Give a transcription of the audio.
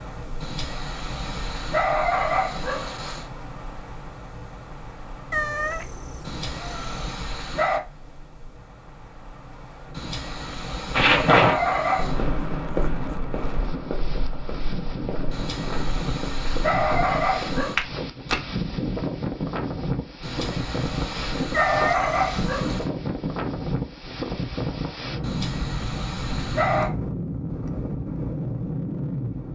(no speech)